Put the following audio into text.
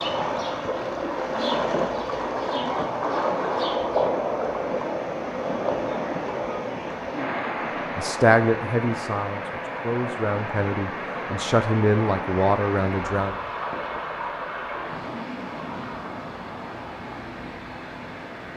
A stagnant, heavy silence which closed round Kennedy and shut him in like water around a drought.